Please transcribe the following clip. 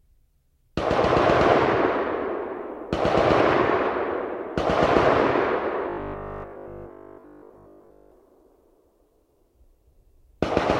(no speech)